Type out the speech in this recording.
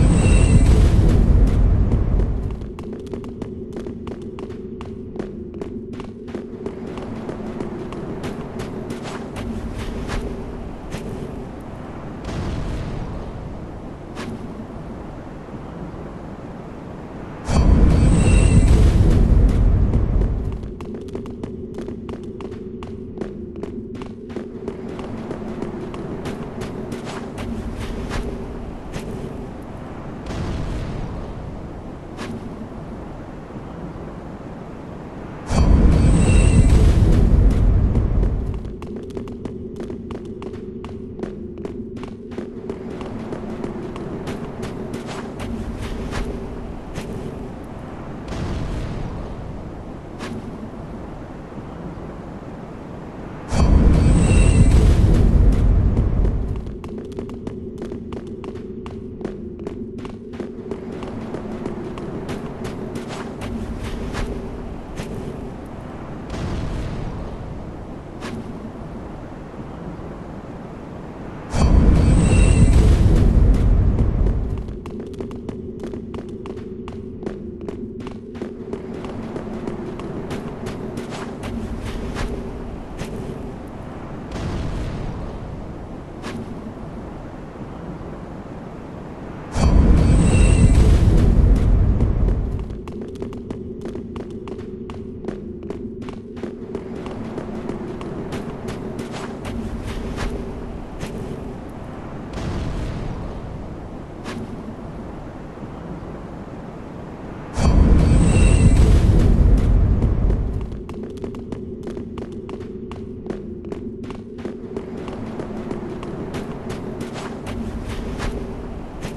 (no speech)